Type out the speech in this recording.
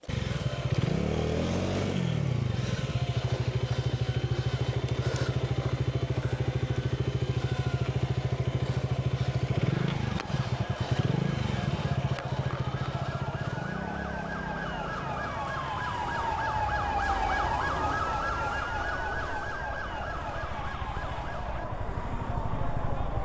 (no speech)